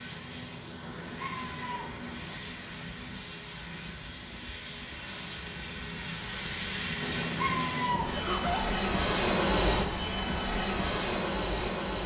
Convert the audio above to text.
(no speech)